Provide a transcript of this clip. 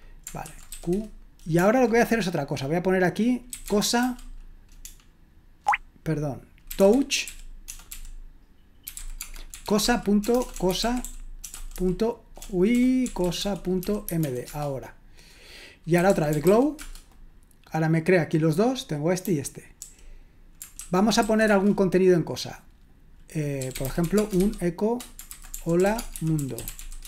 Vale, Q. Y ahora lo que voy a hacer es otra cosa. Voy a poner aquí cosa, perdón, touch, cosa.md. Ahora. Y ahora otra vez glow. Ahora me crea aquí los dos. Tengo este y este. Vamos a poner algún contenido en cosa. Por ejemplo, un eco hola mundo.